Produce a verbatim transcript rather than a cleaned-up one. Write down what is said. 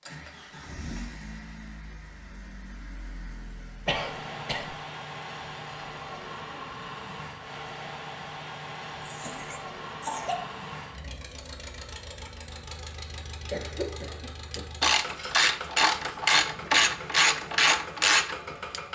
(no speech)